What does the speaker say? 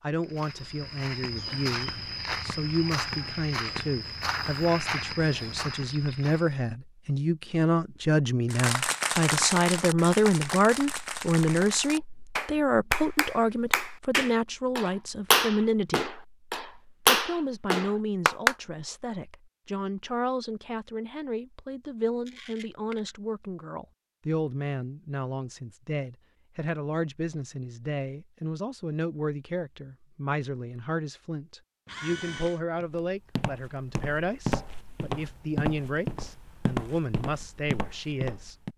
I don't want to feel angry with you, so you must be kinder too. I've lost a treasure such as you have never had, and you cannot judge me now. By the side of their mother in the garden or in the nursery, they are a potent argument for the natural rights of femininity. The film is by no means ultra-aesthetic. John Charles and Catherine Henry played the villain and the honest working girl. The old man, now long since dead, had had a large business in his day and was also a noteworthy character, miserly and hard as flint. You can pull her out of the lake, let her come to paradise, but if the onion breaks, then the woman must stay where she is.